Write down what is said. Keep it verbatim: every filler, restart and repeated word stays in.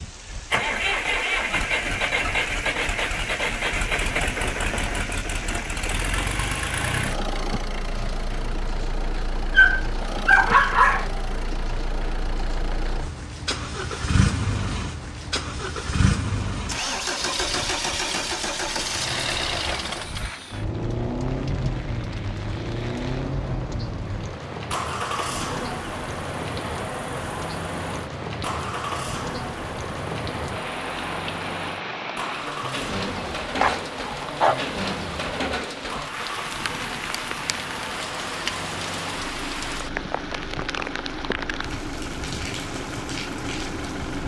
(no speech)